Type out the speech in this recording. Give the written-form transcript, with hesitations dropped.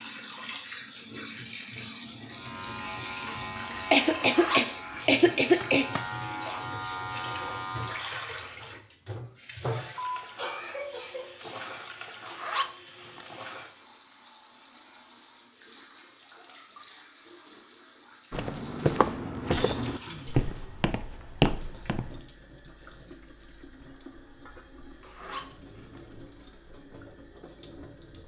(no speech)